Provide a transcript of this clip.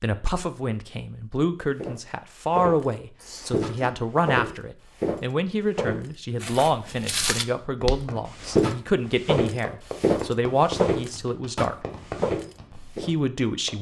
Then a puff of wind came and blew Curdken's hat far away, so that he had to run after it. And when he returned, she had long finished putting up her golden locks, and he couldn't get any hair. So they watched the geese till it was dark. He would do what she